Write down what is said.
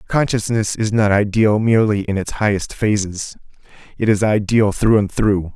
Consciousness is not ideal merely in its highest phases. It is ideal through and through.